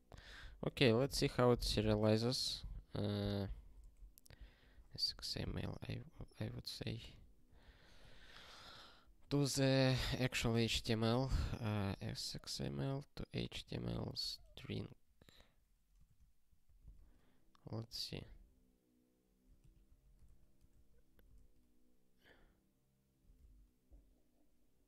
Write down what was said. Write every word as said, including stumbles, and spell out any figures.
Okay, let's see how it serializes. Uh, S X M L, I, I would say, to the actual H T M L. Uh, S X M L to H T M L string. Let's see.